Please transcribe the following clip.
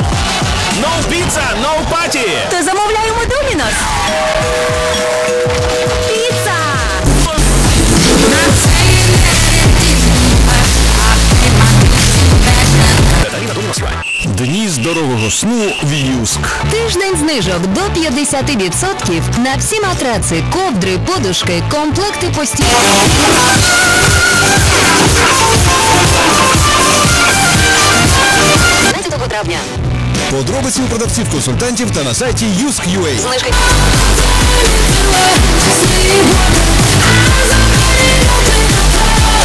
No pizza, no party! То замовляємо Домінос! Піца! Дні здорового сну в Юск. Тиждень знижок до 50% на всі матраци, ковдри, подушки, комплекти постільного. Травня. Подробиці у продавців-консультантів та на сайті Юск.ua. Знижки.